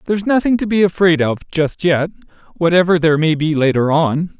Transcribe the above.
There's nothing to be afraid of just yet, whatever there may be later on.